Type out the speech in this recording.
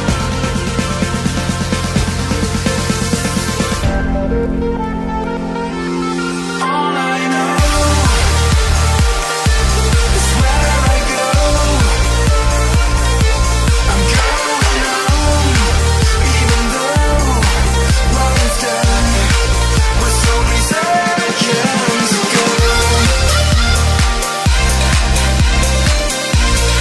(no speech)